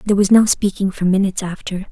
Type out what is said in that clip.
There was no speaking for minutes after.